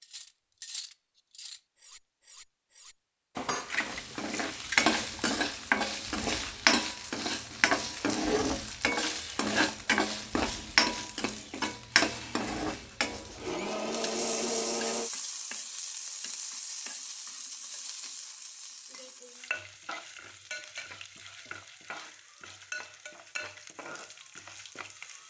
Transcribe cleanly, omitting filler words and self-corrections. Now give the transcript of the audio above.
(no speech)